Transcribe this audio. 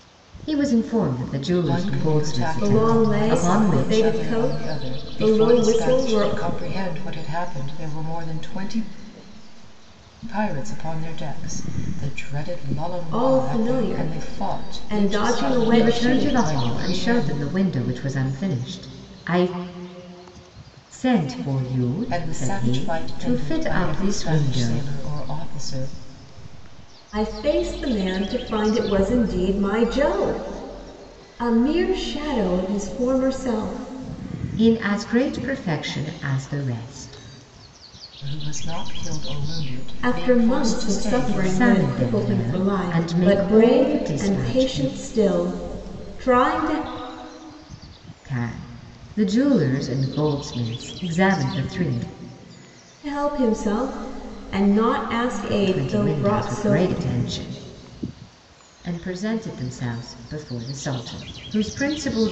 He was informed of the jewelers from Goldsmith's attempt, upon which the faded coat, the low whistle were comprehend what had happened. There were more than 20 pirates upon their decks, the dreaded Lullam all familiar, and they fought, and dodging away. He returned to the hall and showed them the window which was unfinished. I sent for you, said he, to fit out this window. Officer. I faced the man to find it was indeed my Joe, a mere shadow of his former self, in as great perfection as the rest. Who was not killed or wounded. After months of suffering that had crippled him for life, but brave and patient still, trying to... The jewelers and the goldsmiths examined the three. To help himself, and not ask aid though brought so great attention, and presented themselves before the Sultan, whose principal